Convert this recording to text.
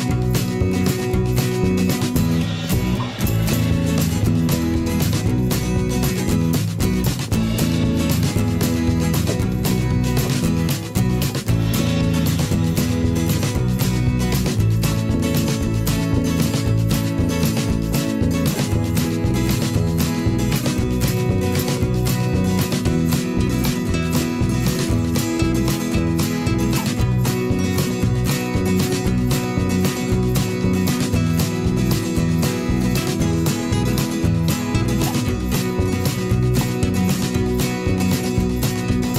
(no speech)